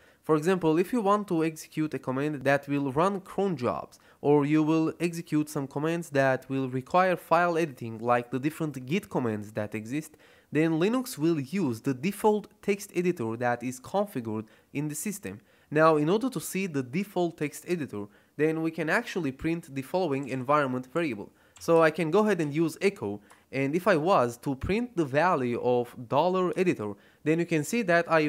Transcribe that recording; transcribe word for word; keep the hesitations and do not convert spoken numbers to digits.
For example, if you want to execute a command that will run cron jobs, or you will execute some commands that will require file editing like the different git commands that exist, then Linux will use the default text editor that is configured in the system. Now, in order to see the default text editor, then we can actually print the following environment variable. So I can go ahead and use echo, and if I was to print the value of $editor, then you can see that I